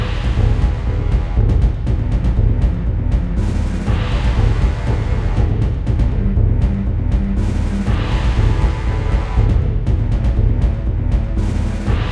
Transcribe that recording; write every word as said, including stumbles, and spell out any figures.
(no speech)